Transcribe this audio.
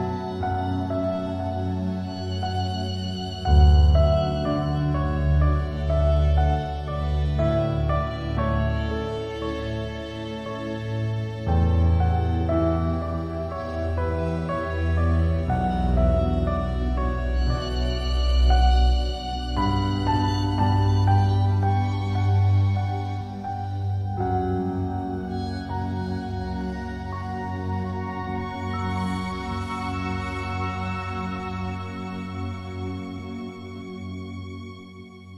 (no speech)